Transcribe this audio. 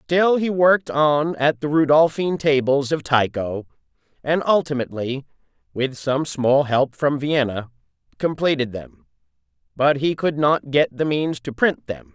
Still he worked on at the Rudolphine tables of Tycho, and ultimately, with some small help from Vienna, completed them. But he could not get the means to print them.